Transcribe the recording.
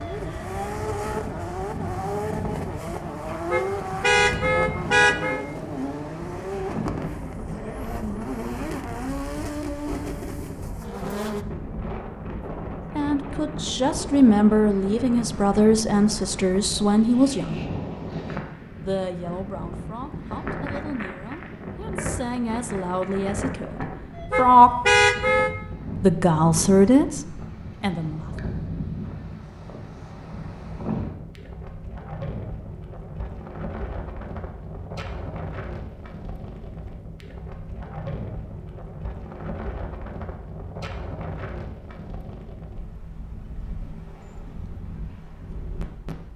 And could just remember leaving his brothers and sisters when he was young. The yellow-brown frog hopped a little nearer and sang as loudly as he could. Frog! The gulls heard it, and the mother.